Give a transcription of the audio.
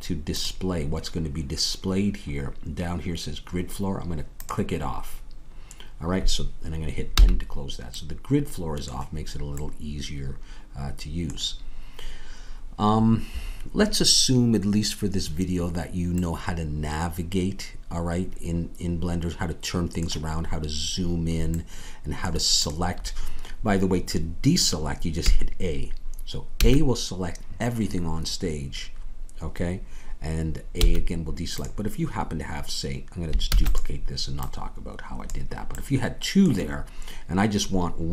to display what's going to be displayed here. Down here says grid floor. I'm going to click it off. All right, so and I'm going to hit N to close that. So the grid floor is off, makes it a little easier to use. Let's assume, at least for this video, that you know how to navigate, all right, in Blender, how to turn things around, how to zoom in, and how to select. By the way, to deselect, you just hit A. So A will select everything on stage, okay, and A again will deselect. But if you happen to have, say, I'm going to just duplicate this and not talk about how I did that, but if you had 2 there and I just want